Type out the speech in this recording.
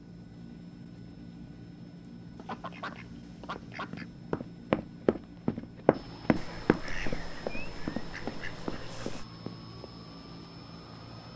(no speech)